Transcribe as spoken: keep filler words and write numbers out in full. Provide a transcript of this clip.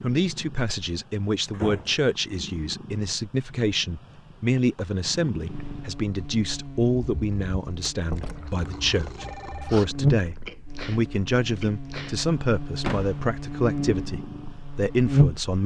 From these two passages in which the word church is used in the signification merely of an assembly has been deduced all that we now understand by the church for us today, and we can judge of them to some purpose by their practical activity, their influence on